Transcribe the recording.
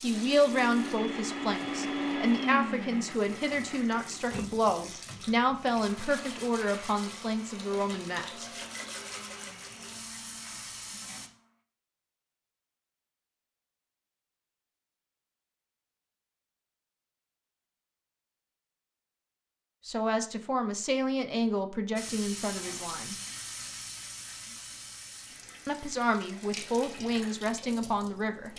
He wheeled round both his flanks, and the Africans who had hitherto not struck a blow now fell in perfect order upon the flanks of the Roman mass. So as to form a salient angle projecting in front of his line. Up his army, with both wings resting upon the river,